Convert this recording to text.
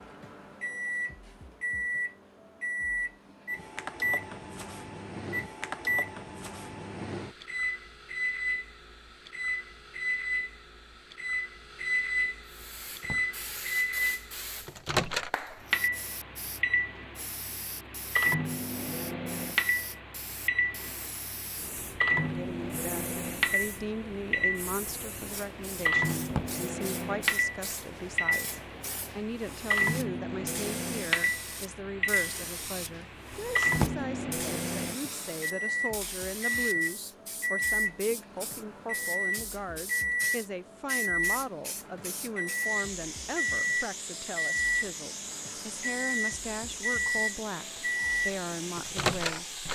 He deemed me a monster for the recommendation, and seemed quite disgusted besides. I needn't tell you that my stay here is the reverse of a pleasure. Just as I suppose that you'd say that a soldier in the blues, or some big hulking corporal in the guards, is a finer model of the human form than ever Praxiteles chiseled. His hair and mustache were coal black. They are in Motley way.